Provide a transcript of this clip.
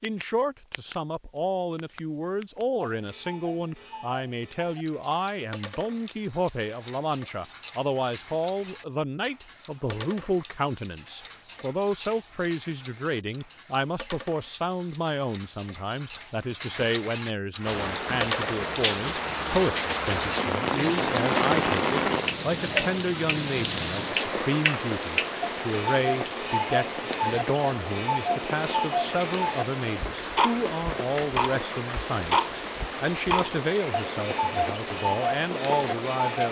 In short, to sum up all in a few words, or in a single one, I may tell you I am Don Quixote of La Mancha, otherwise called the Knight of the Rueful Countenance. For though self-praise is degrading, I must perforce sound my own sometimes, that is to say, when there is no one's hand to do it for me. Poetry, is, as I take it, like a tender young maiden of supreme beauty, to array, bedeck, and adorn whom is the task of several other maidens, who are all the rest of the sciences. And she must avail herself of the help of all, and all derive their